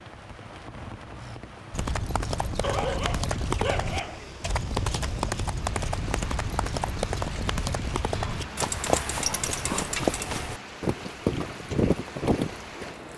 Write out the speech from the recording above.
(no speech)